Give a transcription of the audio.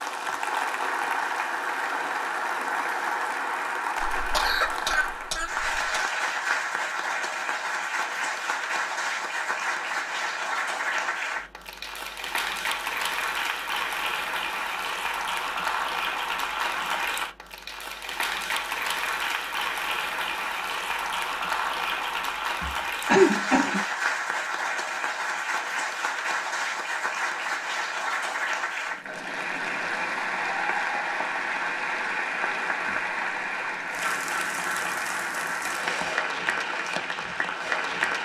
(no speech)